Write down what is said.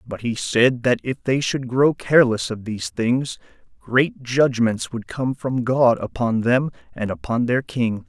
But he said that if they should grow careless of these things, great judgments would come from God upon them and upon their king.